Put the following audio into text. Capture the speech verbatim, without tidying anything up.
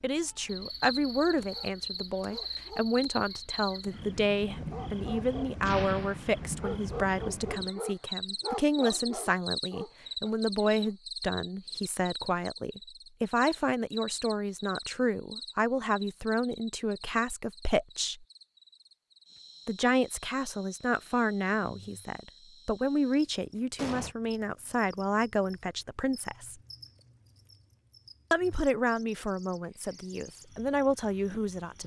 "It is true, every word of it," answered the boy, and went on to tell that the day and even the hour were fixed when his bride was to come and seek him. The king listened silently, and when the boy had done, he said quietly, "If I find that your story is not true, I will have you thrown into a cask of pitch." "The giant's castle is not far now," he said, "but when we reach it, you two must remain outside while I go and fetch the princess." "Let me put it round me for a moment," said the youth, "and then I will tell you whose it ought to